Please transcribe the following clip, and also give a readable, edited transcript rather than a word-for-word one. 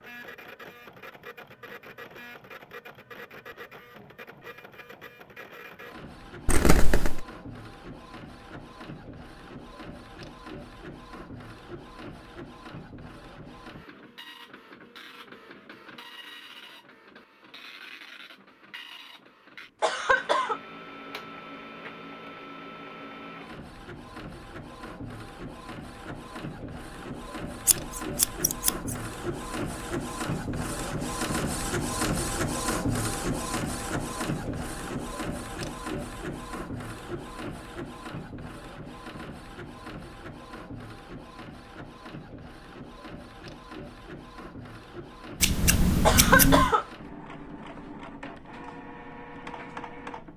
(no speech)